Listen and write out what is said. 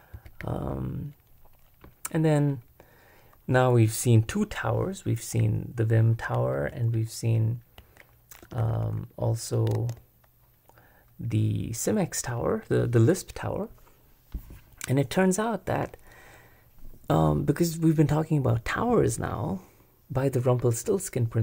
And then now we've seen two towers. We've seen the Vim tower, and we've seen also the Simex tower, the Lisp tower. And it turns out that because we've been talking about towers now by the Rumpelstiltskin principle,